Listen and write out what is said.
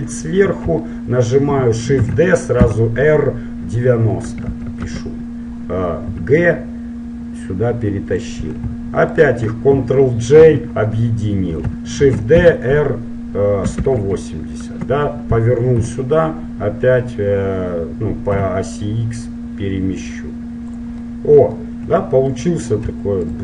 Сверху нажимаю Shift-D, сразу R90 пишу. G сюда перетащил. Опять их Ctrl-J объединил. Shift-D, R180. Да, повернул сюда, опять по оси X перемещу. Да, получился такой